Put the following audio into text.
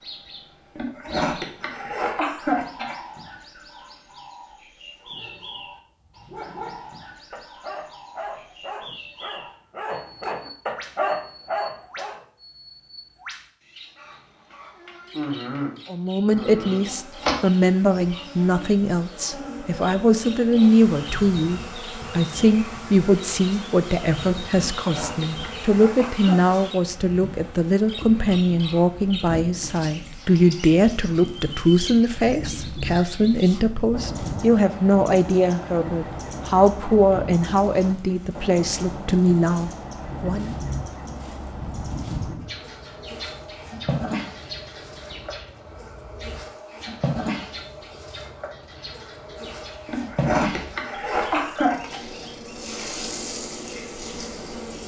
A moment at least, remembering nothing else. If I was a little nearer to you, I think we would see what the effort has cost me. To look at him now was to look at the little companion walking by his side. Do you dare to look the truth in the face? Catherine interposed. You have no idea, Herbert, how poor and how empty the place looked to me now. What?